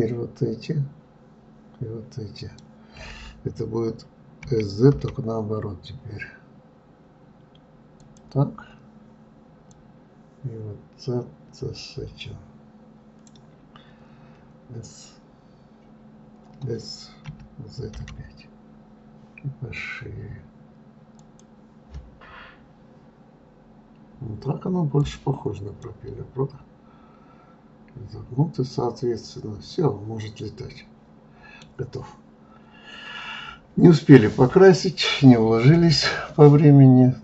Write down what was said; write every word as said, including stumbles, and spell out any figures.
Теперь вот эти и вот эти. Это будет эс зет, только наоборот теперь. Так. И вот это с этим. S, S, Z опять. И пошире. Ну, так оно больше похоже на пропеллер, правда? Загнуты, соответственно. Все, может летать. Готов. Не успели покрасить, не уложились по времени.